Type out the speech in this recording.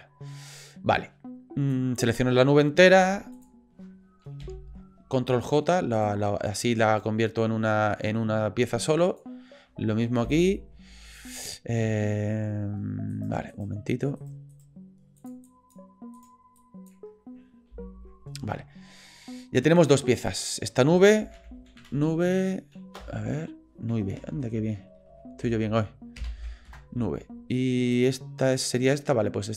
Vale. Selecciono la nube entera. Control J, así la convierto en una pieza solo. Lo mismo aquí. Vale, un momentito. Vale. Ya tenemos dos piezas. Esta nube. A ver. Nube. Anda, qué bien. Estoy yo bien hoy. Nube. Y esta sería esta. Vale, pues